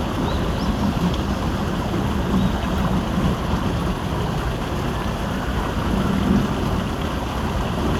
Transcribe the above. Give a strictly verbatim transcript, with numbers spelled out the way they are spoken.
(no speech)